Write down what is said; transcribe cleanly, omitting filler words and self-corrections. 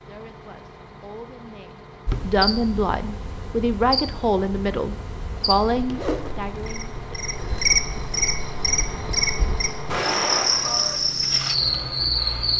There it was, old and lame, dumb and blind, with a ragged hole in the middle, crawling, staggering,